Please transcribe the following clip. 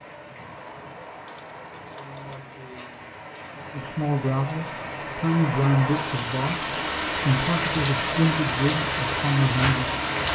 A small gravel, tiny brown bits of bark, and particles of splintered wood or common handles.